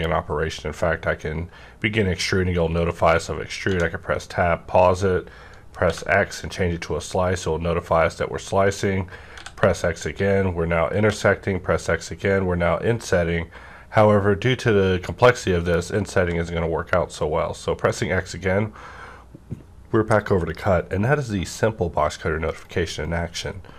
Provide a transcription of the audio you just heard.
an operation. In fact, I can begin extruding. It'll notify us of extrude. I can press tab, pause it, press X and change it to a slice. It will notify us that we're slicing. Press X again, we're now intersecting. Press X again, we're now insetting. However, due to the complexity of this, insetting isn't going to work out so well. So pressing X again, we're back over to cut, and that is the simple box cutter notification in action.